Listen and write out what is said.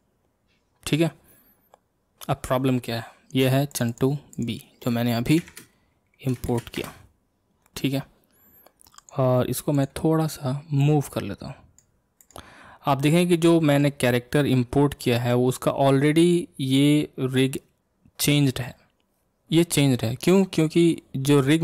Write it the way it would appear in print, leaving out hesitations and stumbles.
ठीक है। अब प्रॉब्लम क्या है, ये है चंटू बी जो मैंने अभी इंपोर्ट किया, ठीक है। और इसको मैं थोड़ा सा मूव कर लेता हूँ। आप देखें कि जो मैंने कैरेक्टर इंपोर्ट किया है वो उसका ऑलरेडी ये रिग चेंज्ड है, ये चेंज्ड है। क्यों? क्योंकि जो रिग